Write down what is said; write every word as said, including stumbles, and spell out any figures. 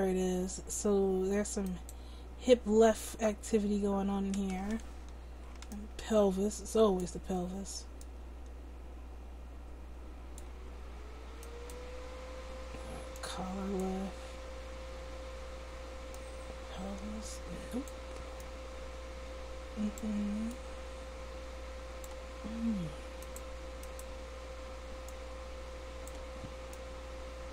There it is. So there's some hip left activity going on in here. And pelvis. It's always the pelvis. Collar left. Pelvis. Nope. Mm-mm. Mm.